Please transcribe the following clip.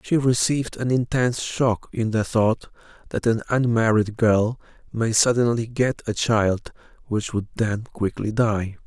She received an intense shock in the thought that an unmarried girl may suddenly get a child which would then quickly die.